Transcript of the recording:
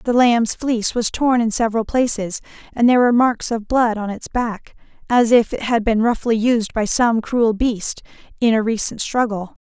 The lamb's fleece was torn in several places, and there were marks of blood on its back, as if it had been roughly used by some cruel beast in a recent struggle.